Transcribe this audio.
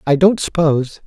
I don't suppose.